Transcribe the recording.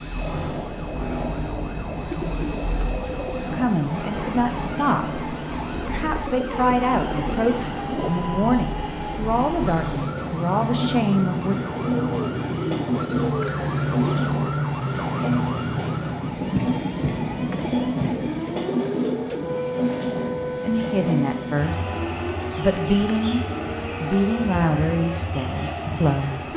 coming and could not stop. Perhaps they cried out in protest, in the morning, through all the darkness, through all the shame of and hidden at first, but beating louder each day, low.